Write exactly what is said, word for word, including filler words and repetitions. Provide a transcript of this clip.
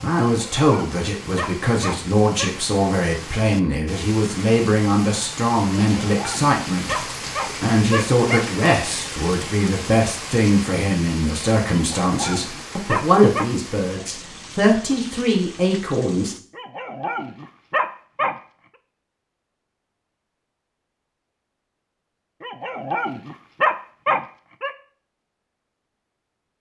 I was told that it was because his lordship saw very plainly that he was labouring under strong mental excitement, and he thought that rest would be the best thing for him in the circumstances. One of these birds, thirty-three acorns.